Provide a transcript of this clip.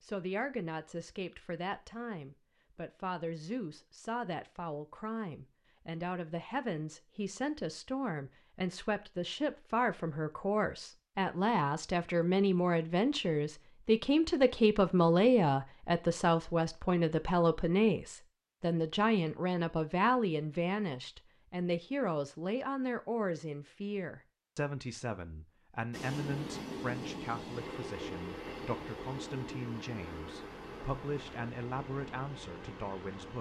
So the Argonauts escaped for that time, but Father Zeus saw that foul crime, and out of the heavens he sent a storm, and swept the ship far from her course. At last, after many more adventures, they came to the Cape of Malea at the southwest point of the Peloponnese. Then the giant ran up a valley and vanished, and the heroes lay on their oars in fear. 77. An eminent French Catholic physician, Dr. Constantine James, published an elaborate answer to Darwin's book.